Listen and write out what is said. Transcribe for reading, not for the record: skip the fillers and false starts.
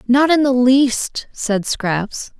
"Not in the least," said Scraps.